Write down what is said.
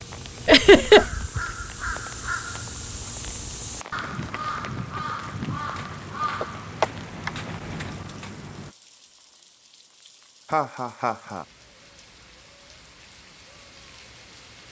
Ha ha ha ha.